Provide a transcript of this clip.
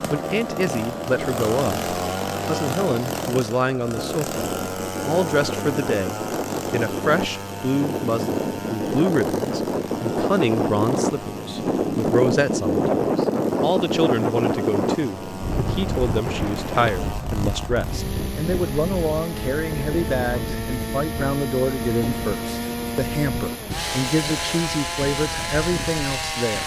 When Aunt Izzy let her go off, Cousin Helen was lying on the sofa, all dressed for the day, in a fresh blue muslin, with blue ribbons, and cunning bronze slippers, with rosettes on the toes. All the children wanted to go too, but he told them she was tired and must rest. And they would run along carrying heavy bags and fight round the door to get in first, the hamper, and give the cheesy flavor to everything else there.